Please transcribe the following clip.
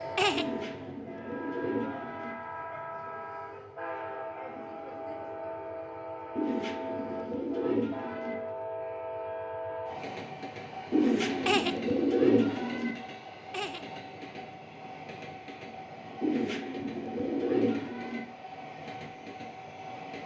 (no speech)